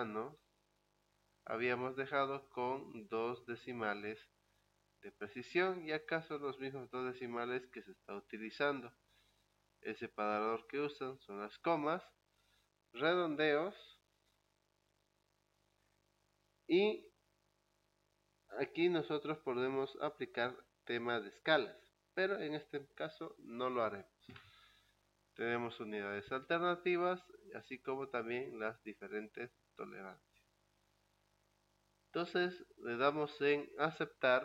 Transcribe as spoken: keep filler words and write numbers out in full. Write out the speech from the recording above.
habíamos dejado con dos decimales de precisión, y acá son los mismos dos decimales que se está utilizando. El separador que usan son las comas, redondeos, y aquí nosotros podemos aplicar tema de escalas, pero en este caso no lo haremos. Tenemos unidades alternativas, así como también las diferentes tolerancias. Entonces le damos en aceptar